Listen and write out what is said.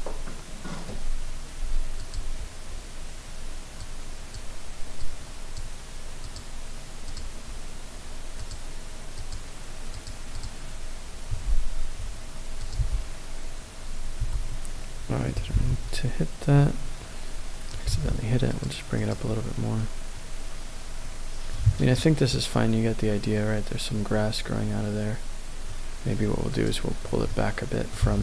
Alright, did I need to hit that? Accidentally hit it. We'll just bring it up a little bit more. I mean, I think this is fine. You get the idea, right? There's some grass growing out of there. Maybe what we'll do is we'll pull it back a bit from